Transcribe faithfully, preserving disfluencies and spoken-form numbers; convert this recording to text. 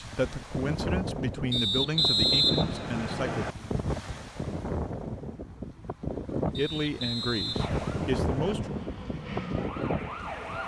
that the coincidence between the buildings of the Incans and the site of Italy and Greece is the most